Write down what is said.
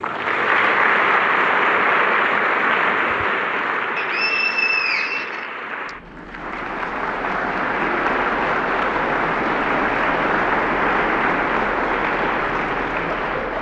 (no speech)